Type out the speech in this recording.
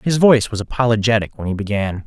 His voice was apologetic when he began.